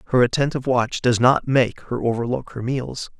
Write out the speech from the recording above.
Her attentive watch does not make her overlook her meals.